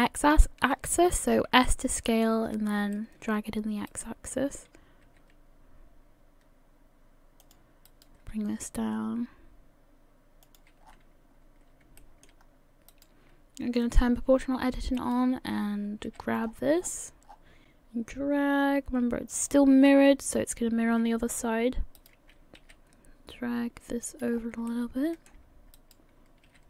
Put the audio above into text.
x-axis, so S to scale and then drag it in the x-axis. Bring this down. I'm going to turn proportional editing on and grab this and drag. Remember, it's still mirrored, so it's going to mirror on the other side. Drag this over a little bit.